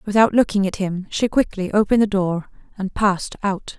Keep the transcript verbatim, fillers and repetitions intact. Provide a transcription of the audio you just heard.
Without looking at him, she quickly opened the door and passed out.